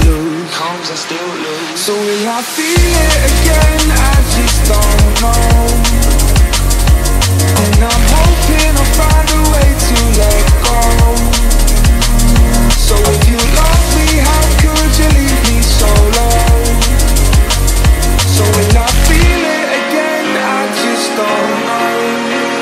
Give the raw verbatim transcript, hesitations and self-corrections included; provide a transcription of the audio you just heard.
lose, times I still lose. So will I feel it again? I just don't know. And I'm hoping I'll find a way to let go. So if you love me, how could you leave me so low? So will I feel it again? I just don't know.